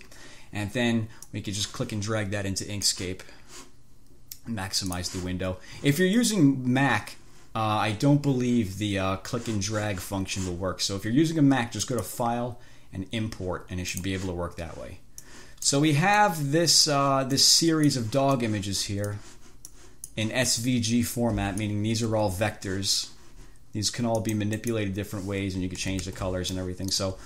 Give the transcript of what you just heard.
And then we can just click and drag that into Inkscape and maximize the window. If you're using Mac, I don't believe the click and drag function will work. So if you're using a Mac, just go to File and Import, and it should be able to work that way. So we have this this series of dog images here in SVG format, meaning these are all vectors. These can all be manipulated different ways, and you can change the colors and everything. So